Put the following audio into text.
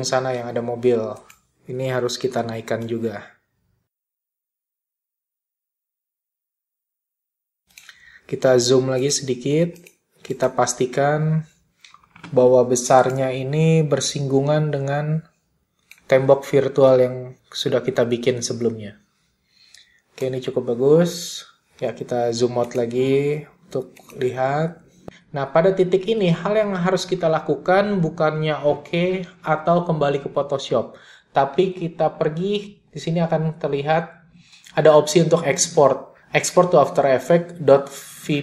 sana yang ada mobil. Ini harus kita naikkan juga. Kita zoom lagi sedikit. Kita pastikan bahwa besarnya ini bersinggungan dengan tembok virtual yang sudah kita bikin sebelumnya. Oke, ini cukup bagus. Ya, kita zoom out lagi untuk lihat. Nah, pada titik ini, hal yang harus kita lakukan bukannya oke atau kembali ke Photoshop. Tapi kita pergi, di sini akan terlihat ada opsi untuk export. Export to After Effects